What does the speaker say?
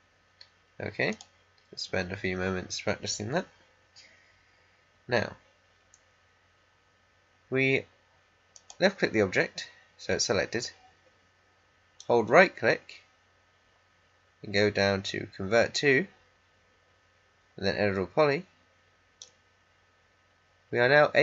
Okay, let's spend a few moments practicing that. Now, we left click the object so it's selected, hold right click and go down to convert to, and then editable poly. We are now